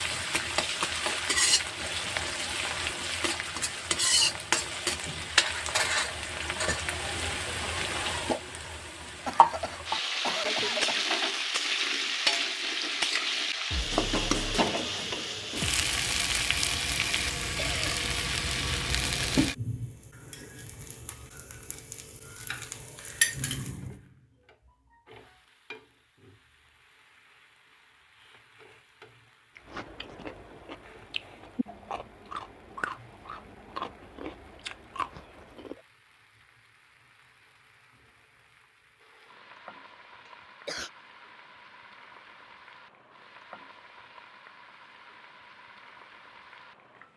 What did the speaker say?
(no speech)